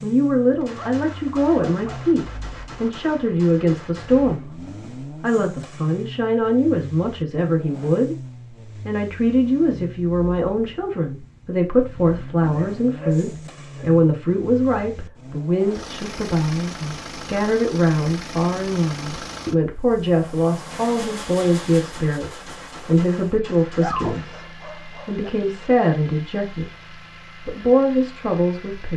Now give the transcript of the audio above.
When you were little, I let you grow at my feet and sheltered you against the storm. I let the sun shine on you as much as ever he would, and I treated you as if you were my own children. For they put forth flowers and fruit, and when the fruit was ripe, the wind shook the boughs and scattered it round far and wide. But poor Jeff lost all his buoyancy of spirit and his habitual friskiness, and became sad and dejected, but bore his troubles with patience.